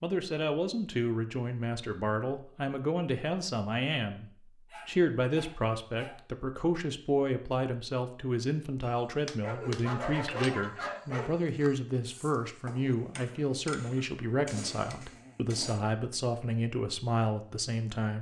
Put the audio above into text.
Mother said I wasn't to, rejoined Master Bartle. I'm a-going to have some, I am. Cheered by this prospect, the precocious boy applied himself to his infantile treadmill with increased vigor. My brother hears of this first from you. I feel certain we shall be reconciled, with a sigh but softening into a smile at the same time.